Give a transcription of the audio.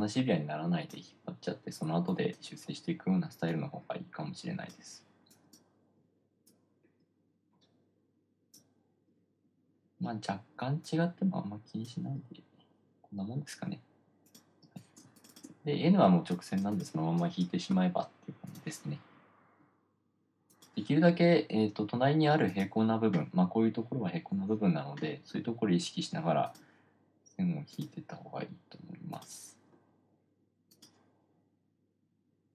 シビアにならないで引っ張っちゃって、その後で修正していくようなスタイルの方がいいかもしれないです。若干違ってもあんま気にしないで、こんなもんですかね。で、N はもう直線なんで、そのまま引いてしまえばっていう感じですね。できるだけ、隣にある平行な部分、こういうところは平行な部分なので、そういうところを意識しながら線を引いていった方がいいと思います。